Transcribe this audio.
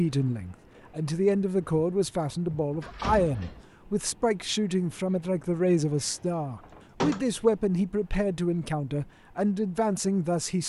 feet in length, and to the end of the cord was fastened a ball of iron, with spikes shooting from it like the rays of a star. With this weapon he prepared to encounter, and advancing thus he